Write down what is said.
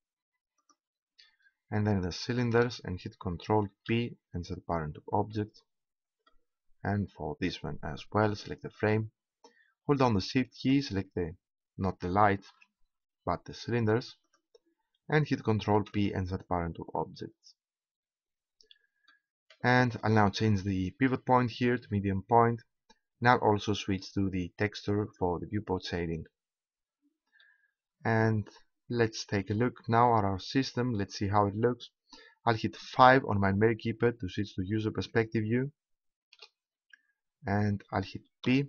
then the cylinders, and hit Ctrl P and set parent to object. And for this one as well, select the frame, hold down the Shift key, select not the light but the cylinders, and hit Ctrl P and set parent to object. And I'll now change the pivot point here to medium point. Now also switch to the texture for the viewport shading. And let's take a look now at our system. Let's see how it looks. I'll hit 5 on my numeric keypad to switch to user perspective view, and I'll hit P